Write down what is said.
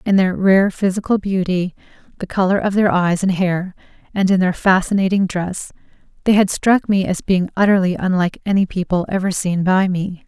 in their rare physical beauty, the color of their eyes and hair, and in their fascinating dress, they had struck me as being utterly unlike any people ever seen by me.